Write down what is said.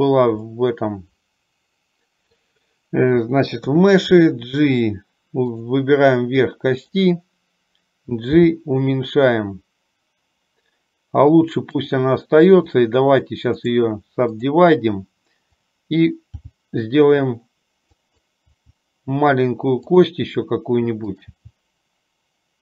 была в этом, значит, в меше. G выбираем верх кости, G уменьшаем, а лучше пусть она остается. И давайте сейчас ее сабдивайдим и сделаем маленькую кость еще какую-нибудь.